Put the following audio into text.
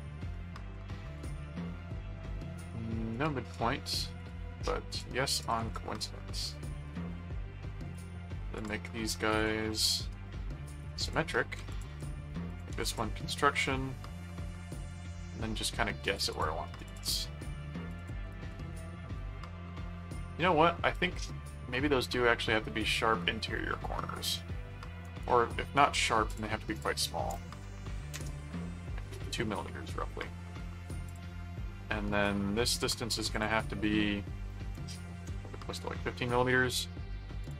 No midpoint, but yes on coincidence. Then make these guys symmetric. Make this one construction. And then just kind of guess at where I want these. You know what? I think maybe those do actually have to be sharp interior corners. Or if not sharp, then they have to be quite small. 2 millimeters roughly. And then this distance is going to have to be close to like 15 millimeters.